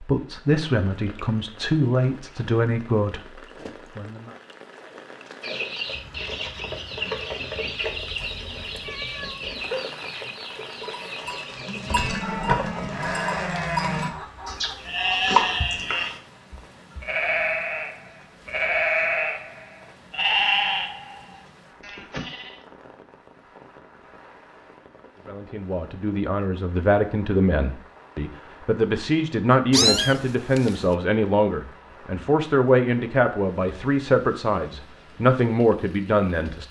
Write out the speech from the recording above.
But this remedy comes too late to do any good. Valentine Waugh to do the honors of the Vatican to the men. But the besieged did not even attempt to defend themselves any longer, and forced their way into Capua by 3 separate sides. Nothing more could be done then to